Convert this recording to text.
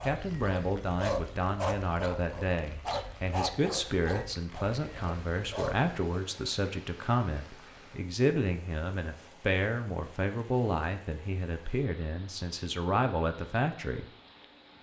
Captain Bramble dined with Don Leonardo that day, and his good spirits and pleasant converse were afterwards the subject of comment, exhibiting him in a far more favourable light than he had appeared in since his arrival at the factory.